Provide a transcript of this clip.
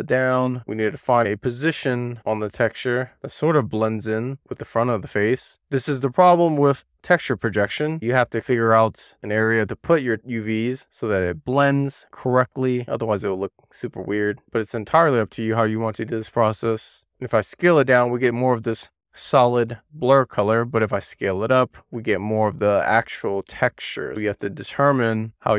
down. We need to find a position on the texture that sort of blends in with the front of the face. This is the problem with texture projection. You have to figure out an area to put your UVs so that it blends correctly. Otherwise, it will look super weird. But it's entirely up to you how you want to do this process. And if I scale it down, we get more of this solid blur color, but if I scale it up, we get more of the actual texture. You have to determine how